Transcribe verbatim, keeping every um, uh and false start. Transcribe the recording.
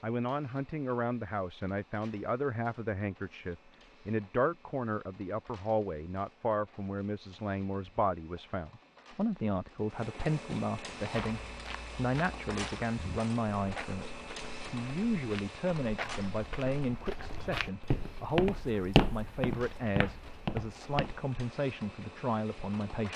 I went on hunting around the house, and I found the other half of the handkerchief in a dark corner of the upper hallway, not far from where Missus Langmore's body was found. One of the articles had a pencil mark at the heading, and I naturally began to run my eye through it. He usually terminated them by playing in quick succession a whole series of my favourite airs as a slight compensation for the trial upon my patience.